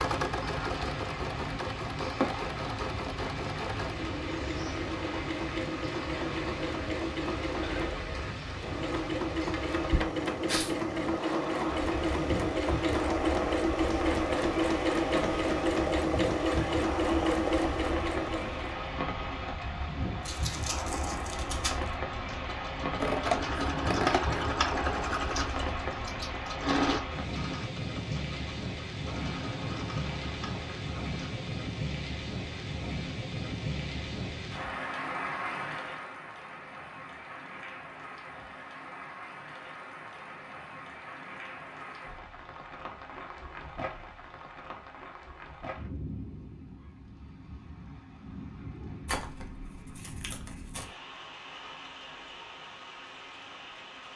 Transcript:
(no speech)